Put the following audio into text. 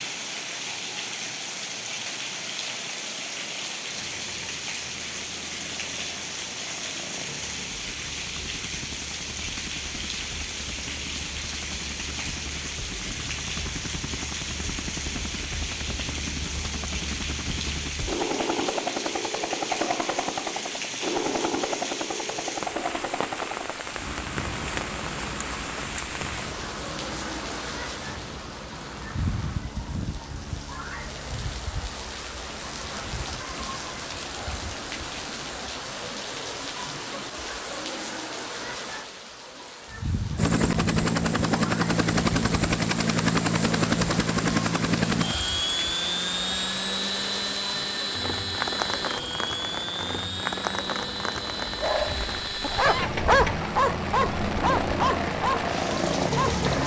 (no speech)